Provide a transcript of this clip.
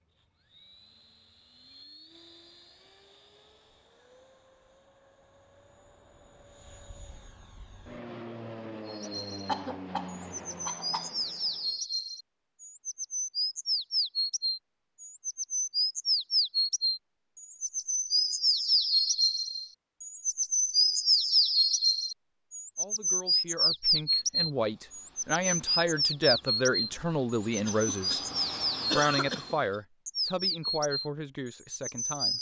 All the girls here are pink and white, and I am tired to death of their eternal lily and roses. Frowning at the fire, Tubby inquired for his goose a second time.